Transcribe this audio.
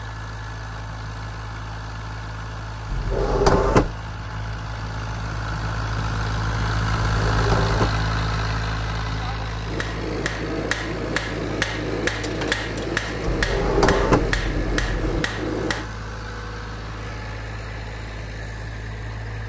(no speech)